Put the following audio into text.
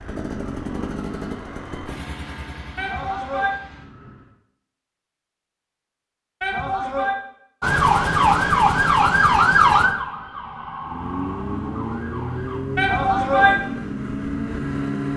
(no speech)